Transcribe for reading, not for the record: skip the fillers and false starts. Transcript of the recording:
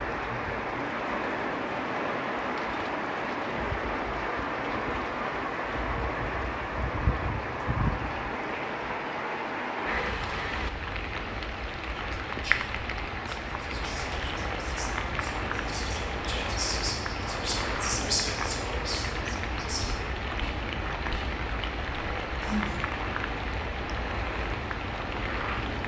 (no speech)